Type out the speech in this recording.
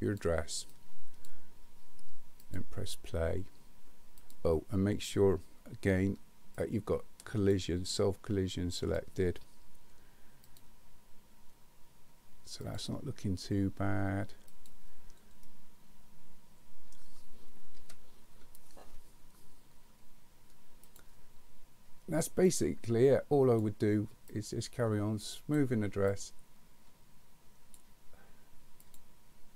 your address and press play. Oh, and make sure again you've got collision, self collision selected. So that's not looking too bad. That's basically it. All I would do is just carry on smoothing the dress.